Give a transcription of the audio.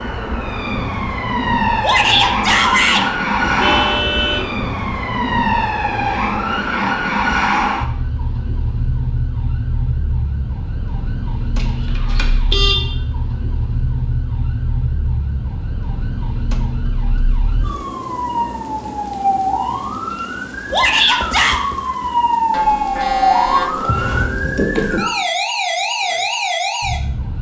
What are you doing? What are you doing?